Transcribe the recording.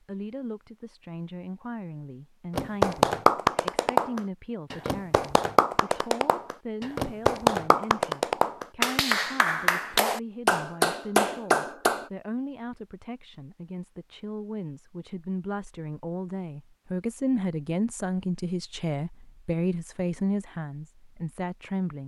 Alida looked at the stranger inquiringly and kindly, expecting an appeal for charity. A tall, thin, pale woman entered, carrying a child that was partly hidden by a thin shawl, their only outer protection against the chill winds which had been blustering all day. Ferguson had again sunk into his chair, buried his face in his hands, and sat trembling